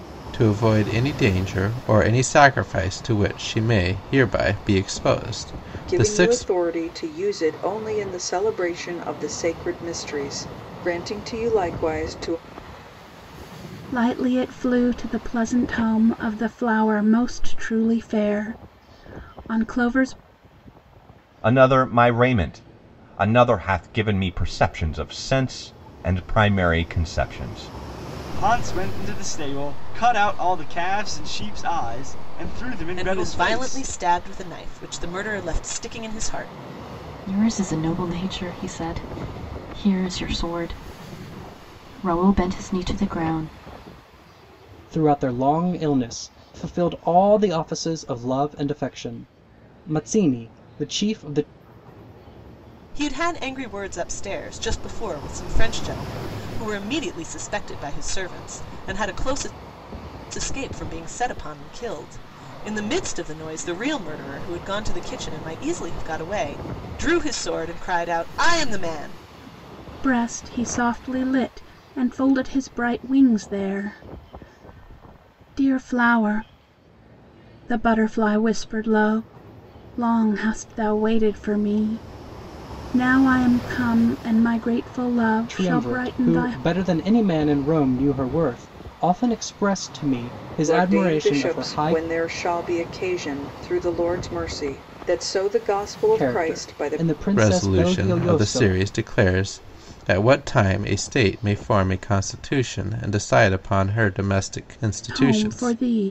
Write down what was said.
to avoid any danger or any sacrifice to which she may hereby be exposed. Giving you authority to use it only in the celebration of the sacred mysteries, granting to you likewise to... Lightly it flew to the pleasant home of the flower most truly fair. On Clover's... Another my raiment, another hath given me perceptions of sense and primary conceptions. Hans went into the stable, cut out all the calves and sheep's eyes, and threw them in Gretel's face. And he was violently stabbed with a knife, which the murderer left sticking in his heart. Yours is a noble nature, he said. Here is your sword. Raoul bent his knee to the ground. Throughout their long illness, fulfilled all the offices of love and affection. Mazzini, the chief of the... He had had angry words upstairs just before with some French gentlemen, who were immediately suspected by his servants, and had a close escape from being set upon and killed. In the midst of the noise, the real murderer, who had gone to the kitchen and might easily have got away, drew his sword and cried out, "I am the man!" Breast he softly lit, and folded his bright wings there. "Dear flower," the butterfly whispered low, "long hast thou waited for me. Now I am come, and my grateful love shall brighten thy..." Who, better than any man in Rome knew her worth, often expressed to me his admiration of her high... When there shall be occasion, through the Lord's mercy, that so the gospel of Christ by the... And the resolution of the series declares at what time a state may form a constitution and decide upon her domestic institutions. Home for thee.